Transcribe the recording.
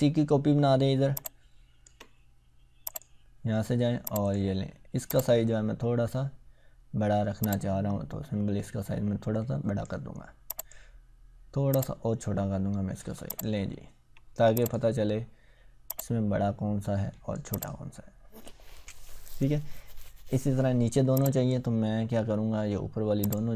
T की copy बना दें। इधर यहाँ से जाएं और ये लें। इसका साइज़ जो है मैं थोड़ा सा बड़ा रखना चाह रहा हूँ, तो सिंपल इसका साइज़ मैं थोड़ा सा बड़ा कर दूँगा, थोड़ा सा और छोटा कर दूँगा मैं इसका साइज़। लें जी, ताकि पता चले इसमें बड़ा कौन सा है और छोटा कौन सा है। ठीक है, इसी तरह नीचे दोनों चाहिए तो मैं क्या करूँगा, ये ऊपर वाली दोनों